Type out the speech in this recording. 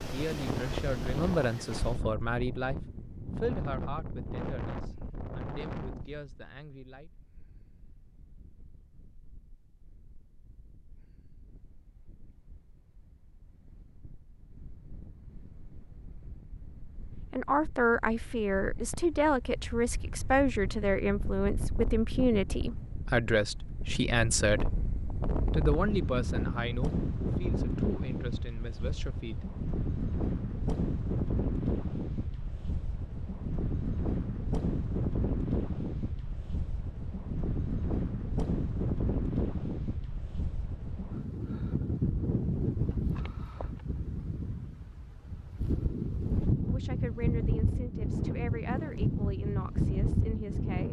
yearly treasured remembrances of her married life, filled her heart with tenderness, and dimmed with tears the angry light. And Arthur, I fear, is too delicate to risk exposure to their influence with impunity. Addressed, she answered, to the only person I know who feels a true interest in Miss Westerfield. I wish I could render the incentives to every other equally innoxious in his case.